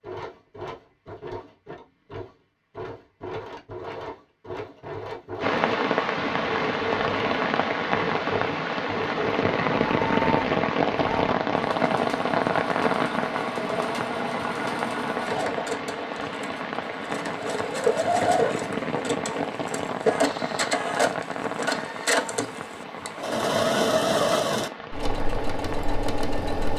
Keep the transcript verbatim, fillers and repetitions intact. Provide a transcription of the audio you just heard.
(no speech)